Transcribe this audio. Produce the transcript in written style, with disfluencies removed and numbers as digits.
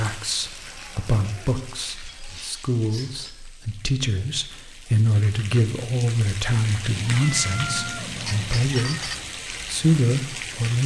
tax upon books, schools, and teachers in order to give all their time to nonsense and pleasure, sooner or later